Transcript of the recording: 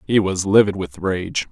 He was livid with rage.